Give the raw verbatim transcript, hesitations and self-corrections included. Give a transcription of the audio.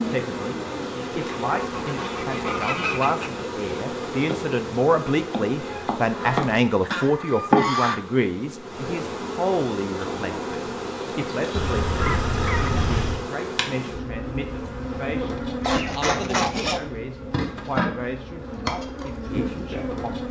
Technically, it might in practicality glass in the air be incident more obliquely than at an angle of forty or forty-one degrees, it is wholly reflected. If less obliquely, the straight mesh transmitted variation of photorays, photorays should not impinge on